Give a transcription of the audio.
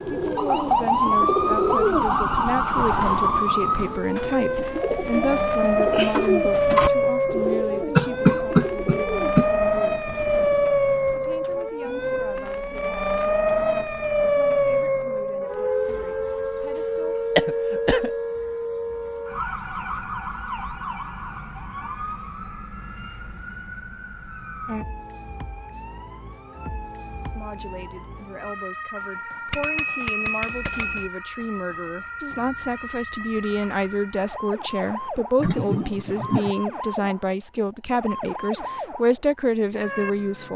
People who are preventing notes outside of their books naturally come to appreciate paper and type, and thus learn that the modern book is too often merely the cheapest possible way of putting words into print. The painter was a young scrub out of the West named Kraft, who had a favorite food and a pet theory. Pedestal. Modulated and her elbows covered, pouring tea in the marble teepee of a tree murderer does not sacrifice to beauty in either desk or chair, but both the old pieces being designed by skilled cabinet makers were as decorative as they were useful.